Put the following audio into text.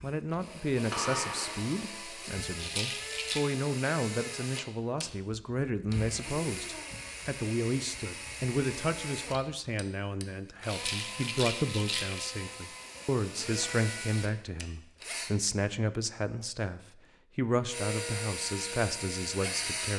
Might it not be an excessive speed? Answered Nickel. For we know now that its initial velocity was greater than they supposed. At the wheel he stood, and with a touch of his father's hand now and then to help him, he brought the boat down safely. Afterwards, his strength came back to him. Then snatching up his hat and staff, he rushed out of the house as fast as his legs could carry